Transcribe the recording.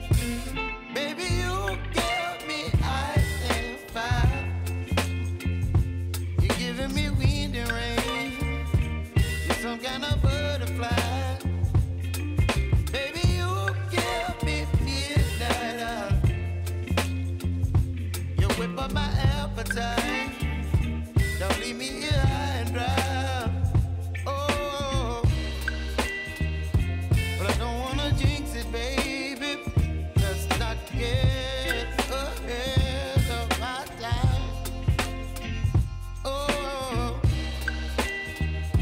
Baby, you give me ice and fire. You're giving me wind and rain. You're some kind of butterfly. Baby, you give me midnight. You whip up my appetite. Don't leave me here high and dry. Oh, but I don't wanna jinx it, baby. Let's not get ahead of my time. Oh.